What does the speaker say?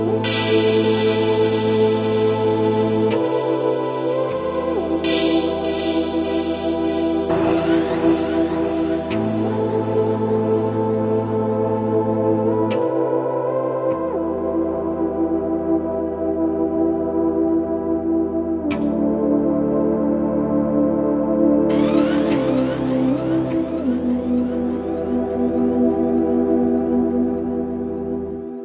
(no speech)